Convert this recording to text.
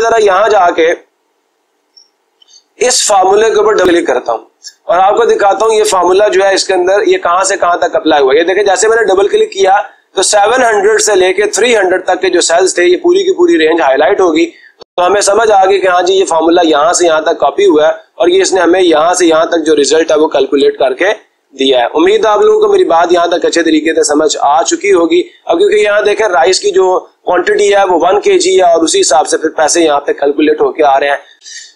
जरा यहां जाके इस फार्मूले के ऊपर डबल क्लिक करता हूं और आपको दिखाता हूं ये फार्मूला जो है इसके अंदर ये कहां से कहां तक अप्लाई हुआ है। ये देखें जैसे मैंने डबल क्लिक किया तो 700 से लेके 300 तक के जो सेल्स थे ये पूरी की पूरी रेंज हाईलाइट होगी। तो हमें समझ आ गई कि हाँ जी ये फार्मूला यहां से यहां तक कॉपी हुआ है और ये इसने हमें यहां से यहां तक जो रिजल्ट है वो कैलकुलेट करके दिया है। उम्मीद आप लोगों को मेरी बात यहां तक अच्छे तरीके से समझ आ चुकी होगी। अब क्योंकि यहाँ देखें राइस की जो क्वांटिटी है वो 1 kg है और उसी हिसाब से फिर पैसे यहाँ पे कैलकुलेट होके आ रहे हैं।